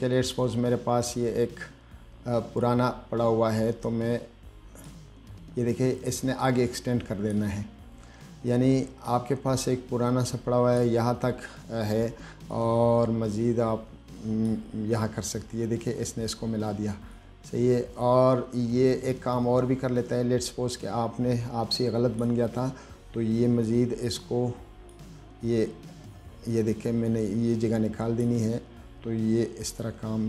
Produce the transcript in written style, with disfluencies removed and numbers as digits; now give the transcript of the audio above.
चलिए सपोज़ मेरे पास ये एक पुराना पड़ा हुआ है, तो मैं ये देखिए इसने आगे एक्सटेंड कर देना है, यानी आपके पास एक पुराना सा पड़ा हुआ है यहाँ तक है और मज़ीद आप यहाँ कर सकती है। देखिए इसने इसको मिला दिया, सही है। और ये एक काम और भी कर लेता है, लेट्स सपोज़ कि आपसे गलत बन गया था, तो ये मज़ीद इसको ये देखिए मैंने ये जगह निकाल देनी है, तो ये इस तरह काम